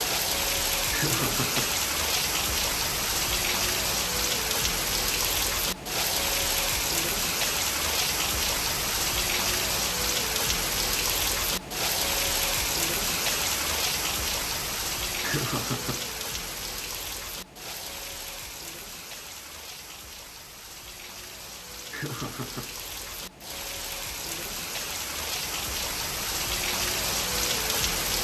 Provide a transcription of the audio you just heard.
(no speech)